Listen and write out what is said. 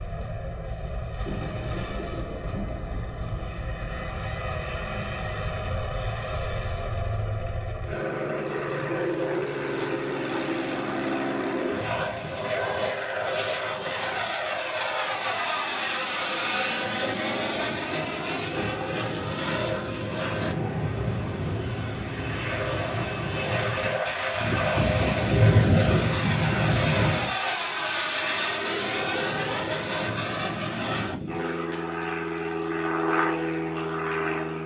(no speech)